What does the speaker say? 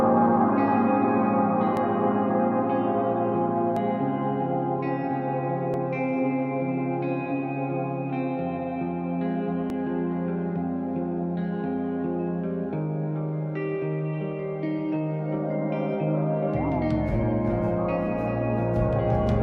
(no speech)